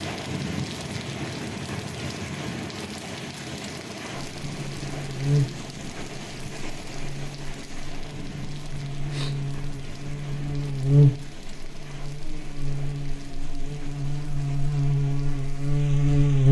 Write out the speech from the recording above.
(no speech)